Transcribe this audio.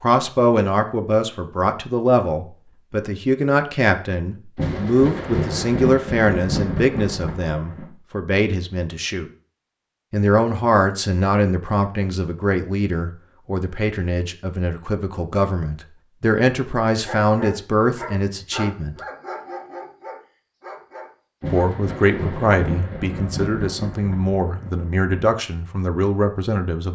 Crossbow and arquebus were brought to the level, but the Huguenot captain, moved with the singular fairness and bigness of them, forbade his men to shoot. In their own hearts, and not in the promptings of a great leader or the patronage of an equivocal government, their enterprise found its birth and its achievement. For, with great propriety, be considered as something more than a mere deduction from the real representatives of